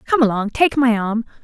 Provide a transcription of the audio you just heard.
Come along, take my arm.